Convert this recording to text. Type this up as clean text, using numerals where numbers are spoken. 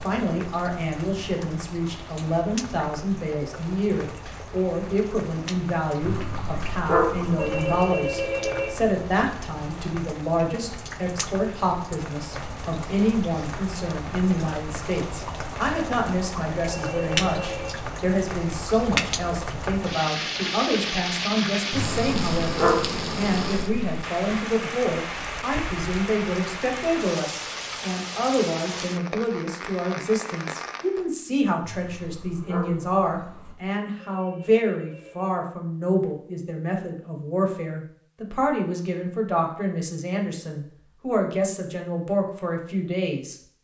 Finally, our annual shipments reached 11,000 bales a year, or the equivalent in value of $500,000, said at that time to be the largest export hop business of any one concern in the United States. I have not missed my dresses very much. There has been so much else to think about. The others passed on just the same, however, and if we had fallen to the floor, I presume they would have stepped over us and otherwise been oblivious to our existence. You can see how treacherous these Indians are, and how very far from noble is their method of warfare. The party was given for Dr. and Mrs. Anderson, who are guests of General Bourke for a few days.